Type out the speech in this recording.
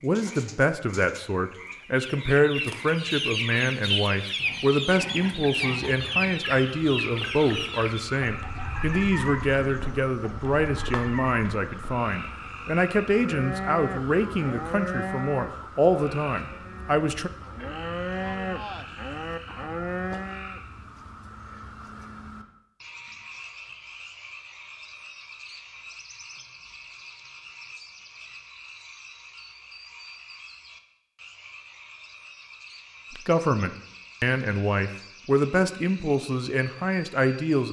What is the best of that sort, as compared with the friendship of man and wife, where the best impulses and highest ideals of both are the same? In these were gathered together the brightest young minds I could find, and I kept agents out raking the country for more, all the time. I was Government, man and wife, were the best impulses and highest ideals